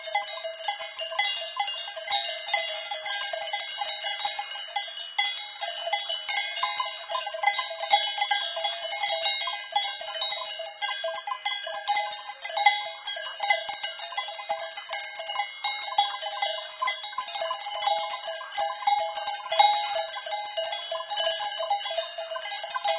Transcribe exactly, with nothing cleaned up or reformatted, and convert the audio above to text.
(no speech)